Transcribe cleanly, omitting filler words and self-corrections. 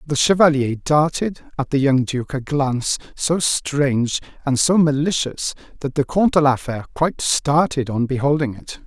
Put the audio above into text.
The Chevalier darted at the young Duke a glance so strange and so malicious that the Comte de la Fère quite started on beholding it.